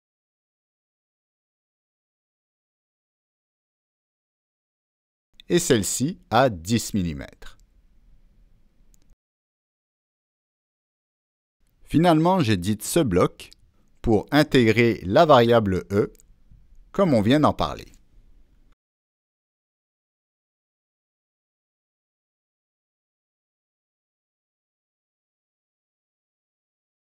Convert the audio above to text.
Et celle-ci à 10 mm. Finalement, j'édite ce bloc pour intégrer la variable e, comme on vient d'en parler.